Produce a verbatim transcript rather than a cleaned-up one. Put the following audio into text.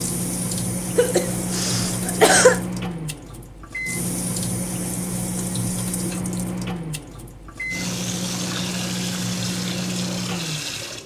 (no speech)